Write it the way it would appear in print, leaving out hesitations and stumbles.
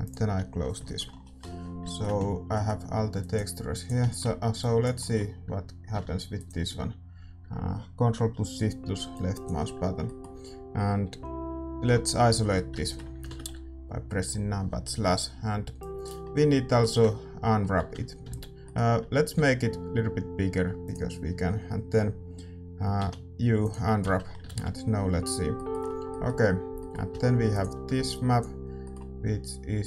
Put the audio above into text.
and then I close this. So I have all the textures here. So let's see what happens with this one. Control plus Shift plus left mouse button, and let's isolate this by pressing numpad / and we need also unwrap it. Let's make it a little bit bigger because we can, and then you unwrap, and now let's see. Okay, and then we have this map which is